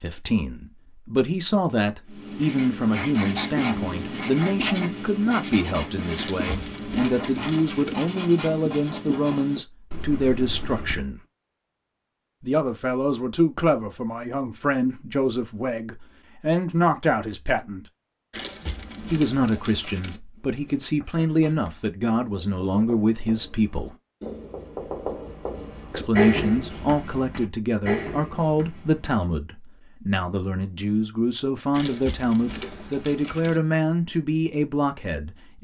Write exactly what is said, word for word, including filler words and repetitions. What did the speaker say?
fifteen. But he saw that, even from a human standpoint, the nation could not be helped in this way, and that the Jews would only rebel against the Romans to their destruction. The other fellows were too clever for my young friend, Joseph Wegg, and knocked out his patent. He was not a Christian, but he could see plainly enough that God was no longer with his people. Explanations, all collected together, are called the Talmud. Now the learned Jews grew so fond of their Talmud that they declared a man to be a blockhead